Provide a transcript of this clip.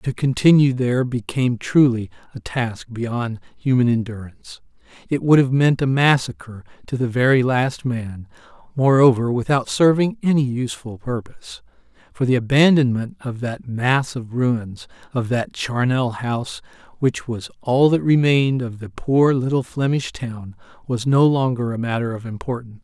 To continue there became truly a task beyond human endurance. It would have meant a massacre to the very last man, moreover without serving any useful purpose. For the abandonment of that mass of ruins, of that charnel house, which was all that remained of the poor little Flemish town, was no longer a matter of importance.